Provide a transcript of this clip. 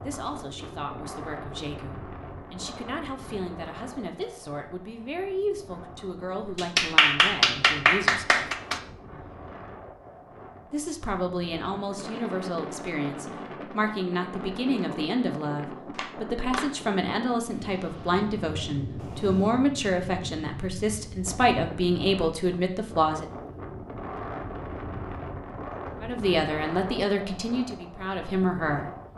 This also, she thought, was the work of Jacob, and she could not help feeling that a husband of this sort would be very useful to a girl who liked to lie in bed and to amuse herself. This is probably an almost universal experience, marking not the beginning of the end of love, but the passage from an adolescent type of blind devotion to a more mature affection that persists in spite of being able to admit the flaws of the other and let the other continue to be proud of him or her.